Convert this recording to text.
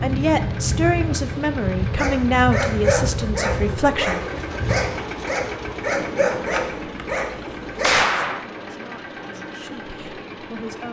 and yet stirrings of memory coming now to the assistance of reflection.